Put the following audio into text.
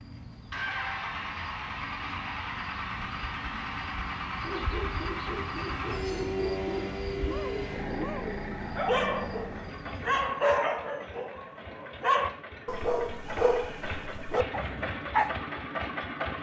(no speech)